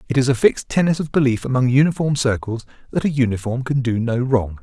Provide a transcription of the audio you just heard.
It is a fixed tenet of belief among uniform circles that a uniform can do no wrong.